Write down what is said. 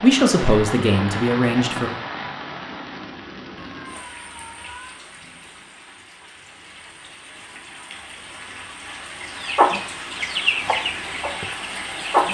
We shall suppose the game to be arranged for...